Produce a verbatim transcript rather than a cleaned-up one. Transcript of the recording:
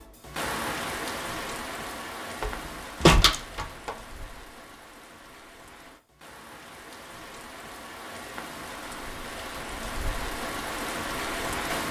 (no speech)